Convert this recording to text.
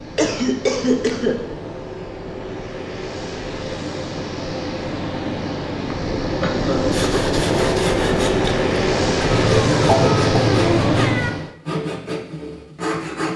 (no speech)